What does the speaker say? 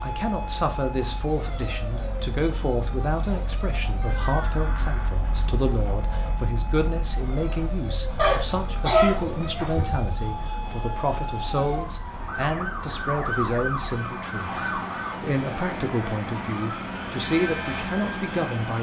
I cannot suffer this 4th edition to go forth without an expression of heartfelt thankfulness to the Lord for his goodness in making use of such a feeble instrumentality for the profit of souls and the spread of his own simple truth. In a practical point of view, to see that we cannot be governed by